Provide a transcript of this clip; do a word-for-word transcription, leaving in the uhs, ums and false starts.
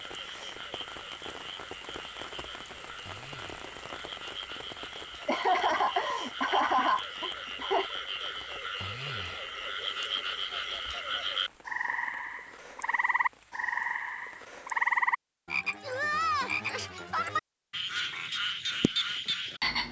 (no speech)